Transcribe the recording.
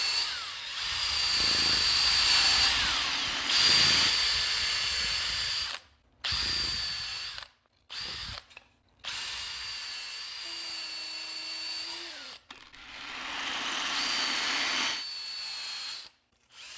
(no speech)